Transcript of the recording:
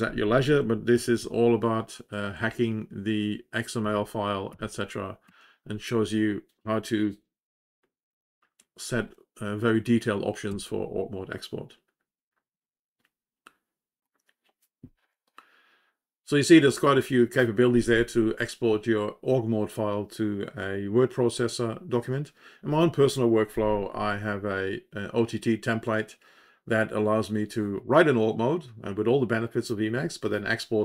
at your leisure, but this is all about hacking the XML file, etc., and shows you how to set very detailed options for Org mode export. So you see there's quite a few capabilities there to export your Org mode file to a word processor document. In my own personal workflow, I have an OTT template that allows me to write in Org mode and with all the benefits of Emacs, but then export